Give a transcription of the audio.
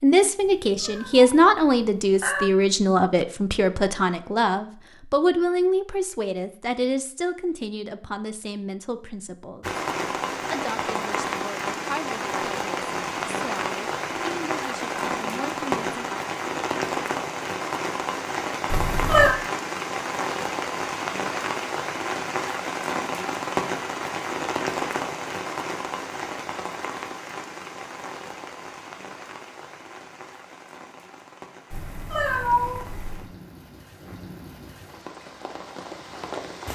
In this vindication, he has not only deduced the original of it from pure platonic love, but would willingly persuade us that it is still continued upon the same mental principles, adopted which the world of private so, even though we should have a more convincing